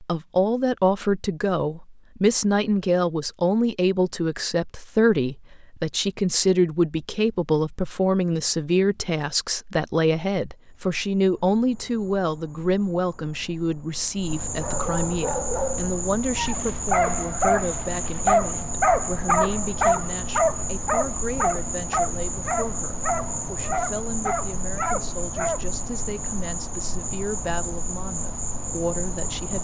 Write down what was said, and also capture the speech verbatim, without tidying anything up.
Of all that offered to go, Miss Nightingale was only able to accept thirty that she considered would be capable of performing the severe tasks that lay ahead, for she knew only too well the grim welcome she would receive at the Crimea, and the wonders she performed were heard of back in England, where her name became national. A far greater adventure lay before her, for she fell in with the American soldiers just as they commenced the severe Battle of Monmouth, order that she had